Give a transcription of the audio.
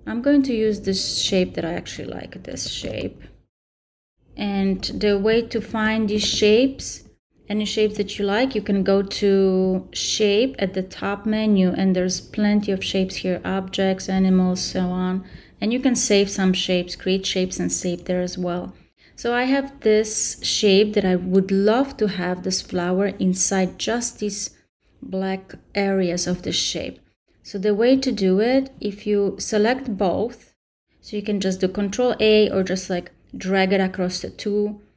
I'm going to use this shape that I actually like, this shape. And the way to find these shapes, any shapes that you like, you can go to shape at the top menu, and there's plenty of shapes here, objects, animals, so on. And you can save some shapes, create shapes and save there as well. So I have this shape that I would love to have this flower inside just these black areas of the shape. So the way to do it, if you select both, so you can just do Ctrl A or just like drag it across the two